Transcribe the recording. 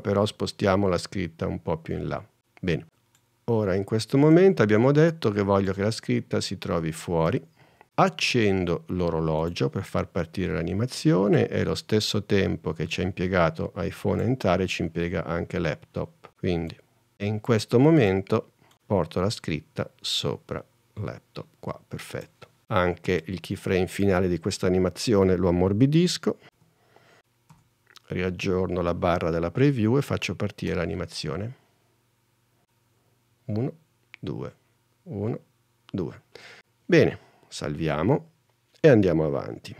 però spostiamo la scritta un po' più in là. Bene, ora in questo momento abbiamo detto che voglio che la scritta si trovi fuori. Accendo l'orologio per far partire l'animazione e lo stesso tempo che ci ha impiegato iPhone a entrare ci impiega anche laptop. Quindi in questo momento porto la scritta sopra laptop qua, perfetto. Anche il keyframe finale di questa animazione lo ammorbidisco, riaggiorno la barra della preview e faccio partire l'animazione. 1, 2, 1, 2. Bene, salviamo e andiamo avanti.